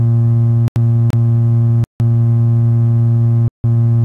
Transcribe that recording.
(no speech)